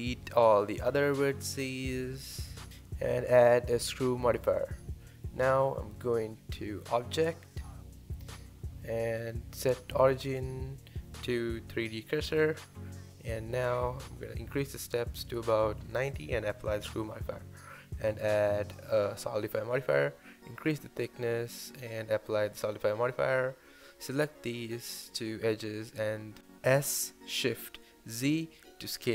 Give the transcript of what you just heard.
delete all the other vertices and add a screw modifier. Now I'm going to object and set origin to 3D cursor, and now I'm going to increase the steps to about 90 and apply the screw modifier and add a solidify modifier, increase the thickness and apply the solidify modifier. Select these two edges and S Shift Z to scale